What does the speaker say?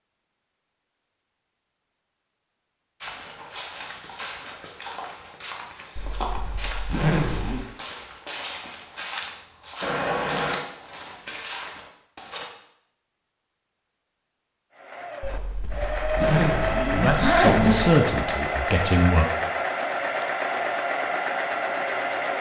Rests on the certainty of getting work.